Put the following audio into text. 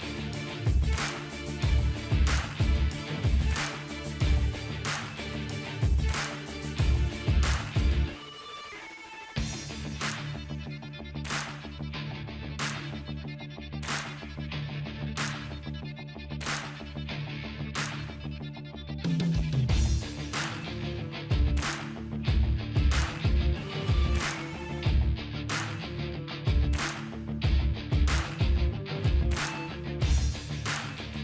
(no speech)